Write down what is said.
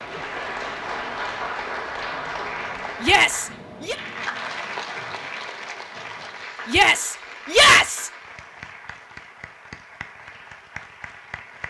Yes! Yes! Yes!